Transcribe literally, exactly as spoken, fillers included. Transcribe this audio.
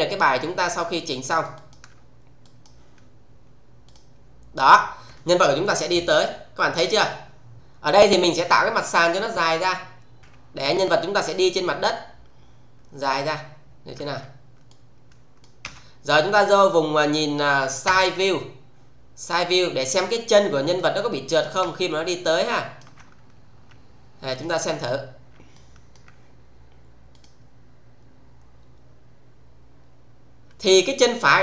cái bài chúng ta sau khi chỉnh xong. Đó, nhân vật của chúng ta sẽ đi tới. Các bạn thấy chưa? Ở đây thì mình sẽ tạo cái mặt sàn cho nó dài ra, để nhân vật chúng ta sẽ đi trên mặt đất dài ra. Được chưa nào? Giờ chúng ta vô vùng nhìn side view. Side view để xem cái chân của nhân vật nó có bị trượt không khi mà nó đi tới ha. À, chúng ta xem thử. Thì cái chân phải